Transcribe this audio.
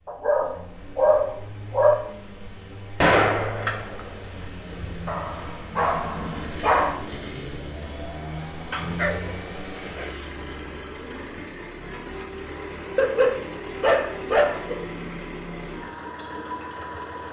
(no speech)